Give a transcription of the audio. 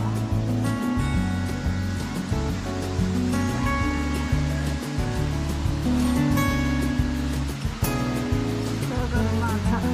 (no speech)